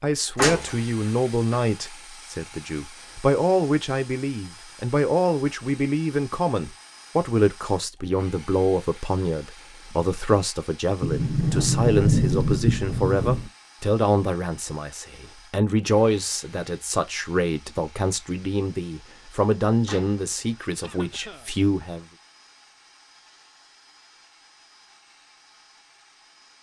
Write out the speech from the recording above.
I swear to you, noble knight, said the Jew, by all which I believe, and by all which we believe in common, what will it cost beyond the blow of a poniard, or the thrust of a javelin, to silence his opposition forever? Tell down thy ransom, I say, and rejoice that at such rate thou canst redeem thee from a dungeon the secrets of which few have